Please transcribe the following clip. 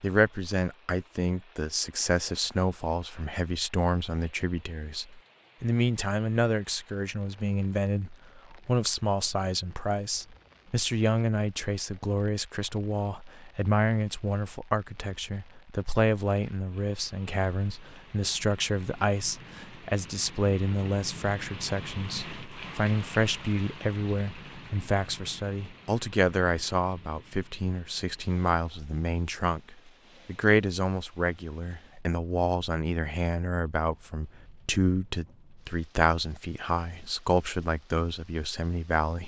They represent, I think, the successive snowfalls from heavy storms on the tributaries. In the meantime, another excursion was being invented, one of small size and price. Mr. Young and I traced the glorious crystal wall, admiring its wonderful architecture, the play of light in the rifts and caverns, and the structure of the ice as displayed in the less fractured sections, finding fresh beauty everywhere and facts for study. Altogether, I saw about 15 or 16 miles of the main trunk. The grade is almost regular, and the walls on either hand are about from 2,000 to 3,000 feet high, sculptured like those of Yosemite Valley.